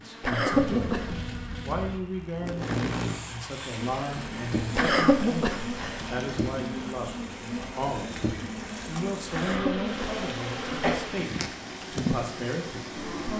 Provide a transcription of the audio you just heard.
Why you regard me in such a large and important manner? That is why you love me. Pause. You will surrender no part of me to the state, to posterity.